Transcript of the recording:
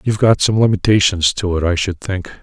You've got some limitations to it, I should think.